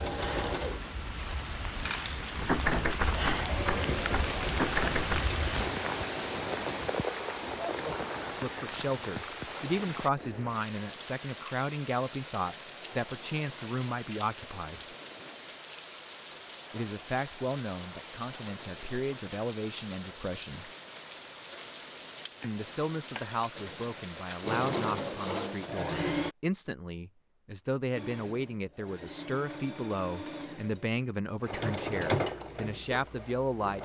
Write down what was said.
Look for shelter. It even crossed his mind in that second of crowding, galloping thought that perchance the room might be occupied. It is a fact well known that continents have periods of elevation and depression. And the stillness of the house was broken by a loud knock upon the street door. Instantly, as though they had been awaiting it, there was a stir of feet below and the bang of an overturned chair. Then a shaft of yellow light